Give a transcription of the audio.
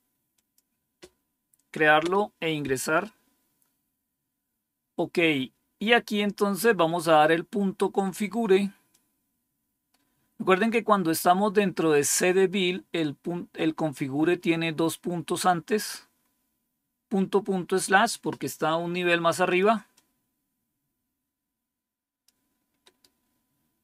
crearlo e ingresar. Ok, y aquí entonces vamos a dar el punto configure. Recuerden que cuando estamos dentro de cdbuild, el configure tiene 2 puntos antes, punto slash, porque está un nivel más arriba.